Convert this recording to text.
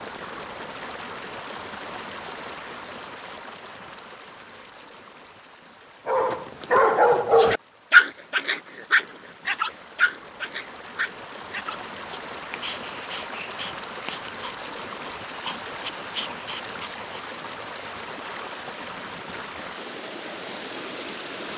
(no speech)